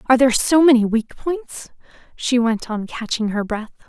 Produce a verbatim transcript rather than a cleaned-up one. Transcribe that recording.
Are there so many weak points?" she went on, catching her breath.